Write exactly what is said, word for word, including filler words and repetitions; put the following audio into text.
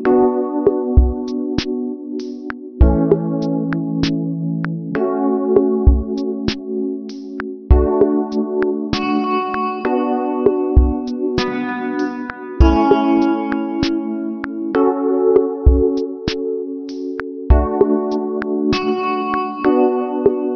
(no speech)